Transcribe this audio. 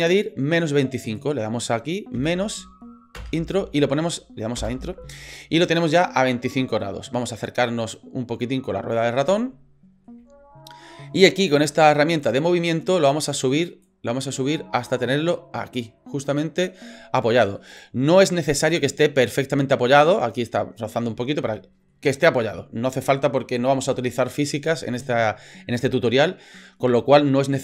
añadir menos 25. Le damos aquí menos intro y lo ponemos, le damos a intro y lo tenemos ya a 25 grados. Vamos a acercarnos un poquitín con la rueda de ratón. Y aquí con esta herramienta de movimiento lo vamos a subir hasta tenerlo aquí, justamente apoyado. No es necesario que esté perfectamente apoyado, aquí está rozando un poquito para que esté apoyado. No hace falta porque no vamos a utilizar físicas en este tutorial, con lo cual no es necesario